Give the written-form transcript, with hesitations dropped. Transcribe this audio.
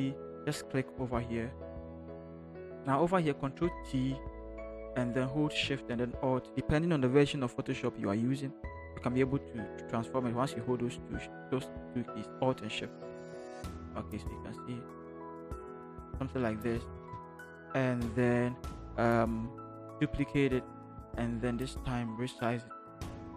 just click over here. Now over here, Ctrl T and then hold Shift and then Alt. Depending on the version of Photoshop you are using, you can be able to transform it once you hold those two keys, Alt and Shift. Okay, so you can see something like this, and then duplicate it, and then this time resize it